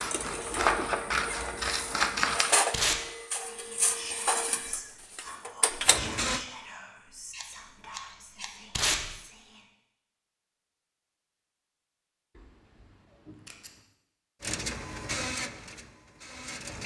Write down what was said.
(no speech)